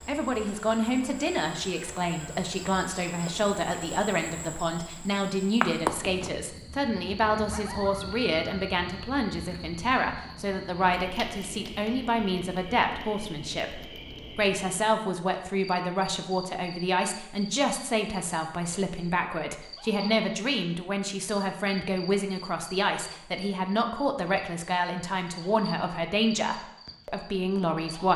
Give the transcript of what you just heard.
"Everybody has gone home to dinner," she exclaimed as she glanced over her shoulder at the other end of the pond, now denuded of skaters. Suddenly, Baldos's horse reared and began to plunge as if in terror, so that the rider kept his seat only by means of adept horsemanship. Grace herself was wet through by the rush of water over the ice and just saved herself by slipping backward. She had never dreamed, when she saw her friend go whizzing across the ice, that he had not caught the reckless girl in time to warn her of her danger of being Laurie's wife.